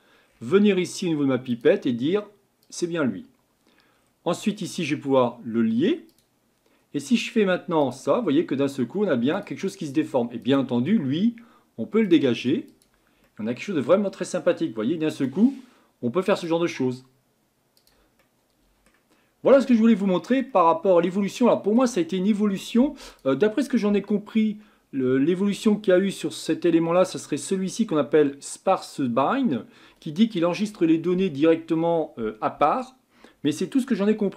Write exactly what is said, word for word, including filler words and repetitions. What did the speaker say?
venir ici au niveau de ma pipette et dire c'est bien lui. Ensuite ici je vais pouvoir le lier. Et si je fais maintenant ça, vous voyez que d'un seul coup on a bien quelque chose qui se déforme. Et bien entendu lui, on peut le dégager. On a quelque chose de vraiment très sympathique. Vous voyez, d'un seul coup, on peut faire ce genre de choses. Voilà ce que je voulais vous montrer par rapport à l'évolution. Alors pour moi ça a été une évolution. Euh, D'après ce que j'en ai compris, l'évolution qu'il y a eu sur cet élément-là, ça serait celui-ci qu'on appelle Sparse Bind, qui dit qu'il enregistre les données directement euh, à part. Mais c'est tout ce que j'en ai compris.